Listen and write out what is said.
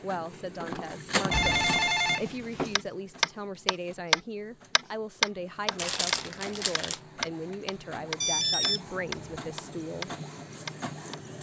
"Well," said Dantès, "Marquis, if you refuse at least to tell Mercédès I am here, I will some day hide myself behind the door, and when you enter I will dash out your brains with this stool."